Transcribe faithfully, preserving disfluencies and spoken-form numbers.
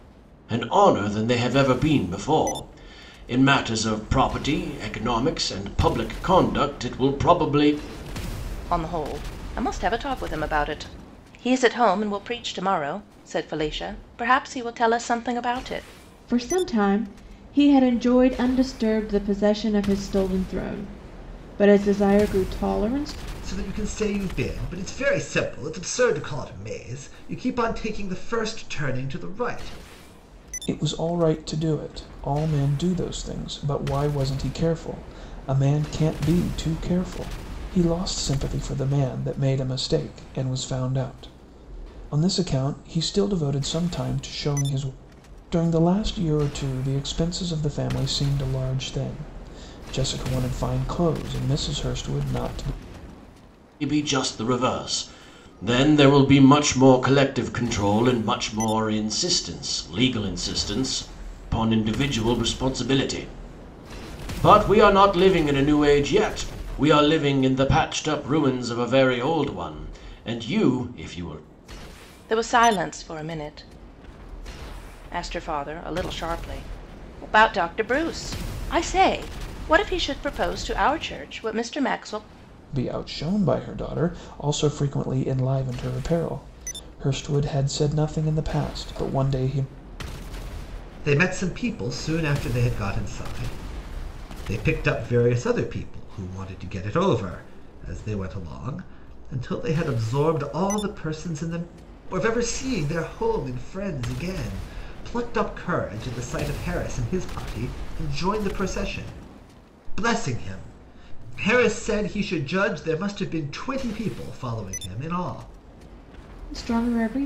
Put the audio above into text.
an honor than they have ever been before. In matters of property, economics, and public conduct, it will probably... On the whole, I must have a talk with him about it. He is at home and will preach tomorrow, said Felicia. Perhaps he will tell us something about it. For some time, he had enjoyed undisturbed the possession of his stolen throne. But as desire grew taller and... So that you can say you've been, but it's very simple. It's absurd to call it a maze. You keep on taking the first turning to the right. It was all right to do it. All men do those things, but why wasn't he careful? A man can't be too careful. He lost sympathy for the man that made a mistake and was found out. On this account, he still devoted some time to showing his... During the last year or two, the expenses of the family seemed a large thing. Jessica wanted fine clothes, and Missus Hurst would not to be... be just the reverse. Then there will be much more collective control and much more insistence, legal insistence, upon individual responsibility. But we are not living in a new age yet. We are living in the patched-up ruins of a very old one. And you, if you will... There was silence for a minute. Asked her father, a little sharply. About Doctor Bruce. I say, what if he should propose to our church what Mister Maxwell... be outshone by her daughter, also frequently enlivened her apparel. Hurstwood had said nothing in the past, but one day he... They met some people soon after they had got inside. They picked up various other people who wanted to get it over as they went along, until they had absorbed all the persons in them, or of ever seeing their home and friends again, plucked up courage at the sight of Harris and his party, and joined the procession, blessing him. Harris said he should judge there must have been twenty people following him in all. Stronger every